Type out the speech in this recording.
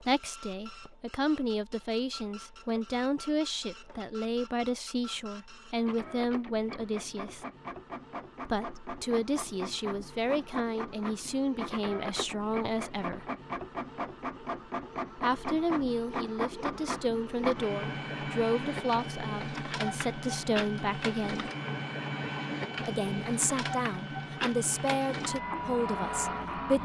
Next day, a company of the Phaeacians went down to a ship that lay by the seashore, and with them went Odysseus. But to Odysseus she was very kind, and he soon became as strong as ever. After the meal, he lifted the stone from the door, drove the flocks out, and set the stone back again and sat down, and despair took hold of us, bit